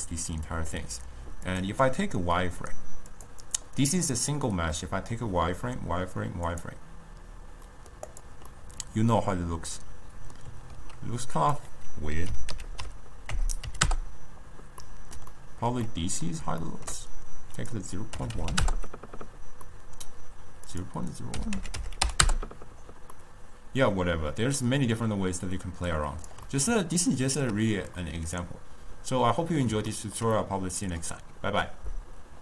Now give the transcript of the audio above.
these entire things. And if I take a wireframe, this is a single mesh. If I take a wireframe, you know how it looks. It looks kind of weird. Probably this is how it looks. Take the 0.1, 0.01. Yeah, whatever. There's many different ways that you can play around. This is just really an example. So I hope you enjoyed this tutorial. I'll probably see you next time. Bye bye.